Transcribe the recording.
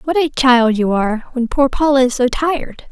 What a child you are, when poor Paula is so tired.